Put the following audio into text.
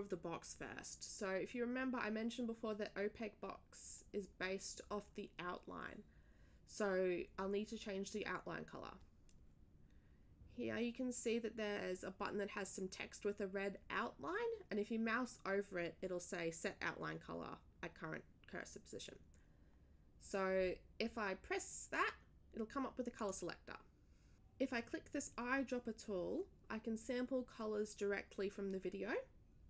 of the box first. So if you remember, I mentioned before that opaque box is based off the outline. So I'll need to change the outline color. Here you can see that there's a button that has some text with a red outline, and if you mouse over it, it'll say set outline color at current cursor position. So if I press that, it'll come up with a color selector. If I click this eyedropper tool, I can sample colors directly from the video.